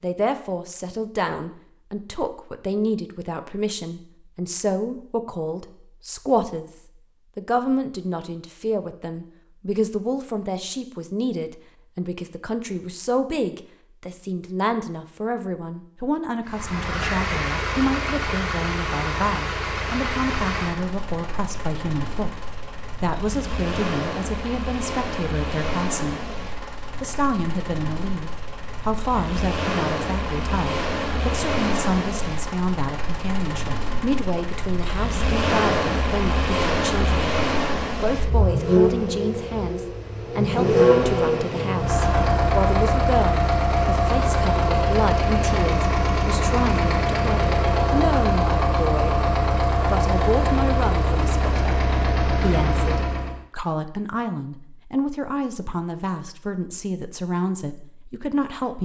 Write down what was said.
They therefore settled down and took what they needed without permission, and so were called squatters. The government did not interfere with them, because the wool from their sheep was needed, and because the country was so big there seemed land enough for everyone. To one unaccustomed to the chateau, he might look good going without a bag, and the Count had never before pressed by human foot. That was as clear to you as if he had been a spectator at their passing. The stallion had been in the lead. How far, Zeb could not exactly tell, but certainly some distance beyond that of companionship. Midway between the house and the garden they met the three children, both boys holding Jean's hands and helping her to run to the house, while the little girl, her face covered with blood and tears, was trying not to cry. "No, my boy, but I bought my rum from Scotland," he answered. "Call it an island, and with your eyes upon the vast verdant sea that surrounds it, you could not help